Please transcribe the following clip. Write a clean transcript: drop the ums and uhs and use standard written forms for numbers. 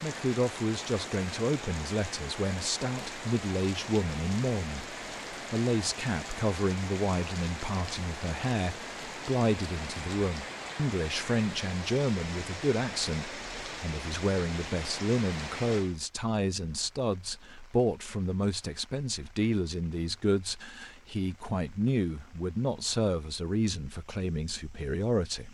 Nekudov was just going to open his letters when a stout, middle-aged woman in mourning, a lace cap covering the widening parting of her hair, glided into the room. English, French and German with a good accent, and if he's wearing the best linen, clothes, ties and studs, bought from the most expensive dealers in these goods, he quite knew would not serve as a reason for claiming superiority.